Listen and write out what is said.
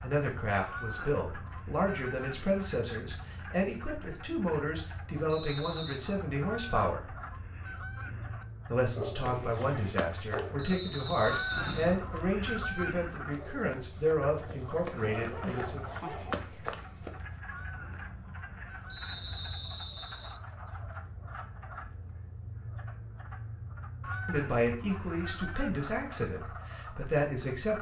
Another craft was built, larger than its predecessors, and equipped with 2 motors developing 170 horsepower. The lessons taught by one disaster were taken to heart, and arrangements to prevent the recurrence thereof incorporated in the succeeding. By an equally stupendous accident, but that is acceptable.